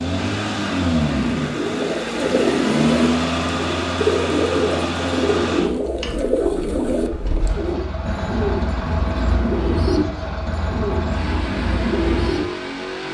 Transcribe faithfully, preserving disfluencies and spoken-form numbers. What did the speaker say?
(no speech)